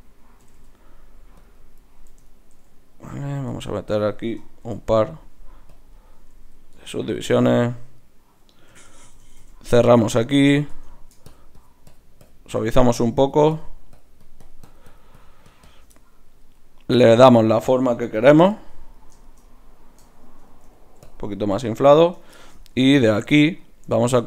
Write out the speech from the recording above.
Vale, vamos a meter aquí un par de subdivisiones. Cerramos aquí. Suavizamos un poco. Le damos la forma que queremos. Un poquito más inflado. Y de aquí vamos a